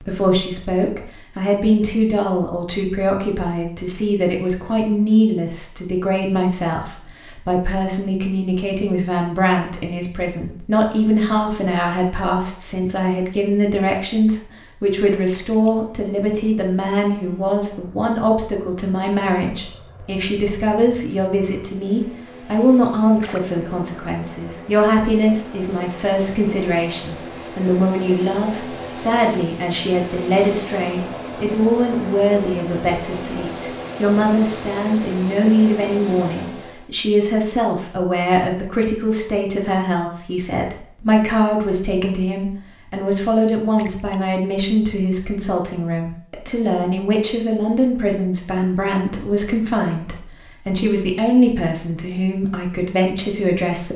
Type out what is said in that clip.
Before she spoke, I had been too dull or too preoccupied to see that it was quite needless to degrade myself by personally communicating with Van Brandt in his prison. Not even half an hour had passed since I had given the directions which would restore to liberty the man who was the one obstacle to my marriage. If she discovers your visit to me, I will not answer for the consequences. Your happiness is my first consideration, and the woman you love, sadly as she has been led astray, is a woman worthy of a better fate. Your mother stands in no need of any warning. She is herself aware of the critical state of her health, he said. My card was taken to him, and was followed at once by my admission to his consulting room, to learn in which of the London prisons Van Brandt was confined, and she was the only person to whom I could venture to address the